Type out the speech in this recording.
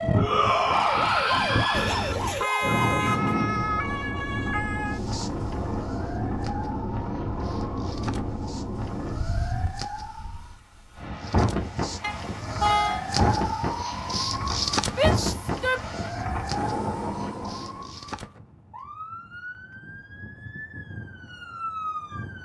(no speech)